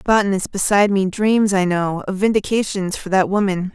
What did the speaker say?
Botanist beside me dreams, I know, of vindications for that woman.